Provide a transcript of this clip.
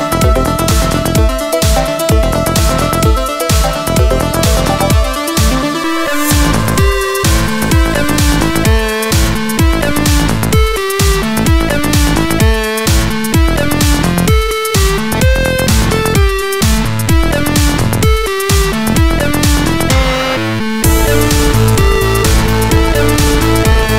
(no speech)